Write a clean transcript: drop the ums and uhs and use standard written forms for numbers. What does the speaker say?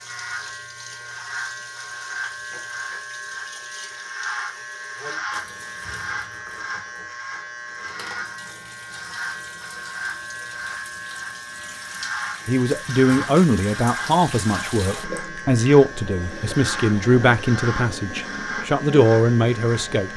He was doing only about half as much work as he ought to do as Miss Skim drew back into the passage, shut the door and made her escape.